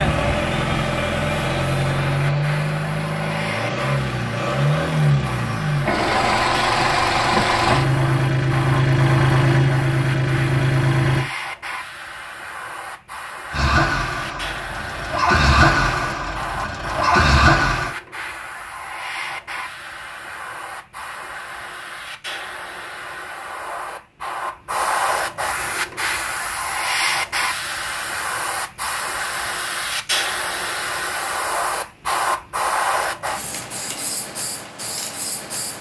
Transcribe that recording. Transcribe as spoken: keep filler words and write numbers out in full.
(no speech)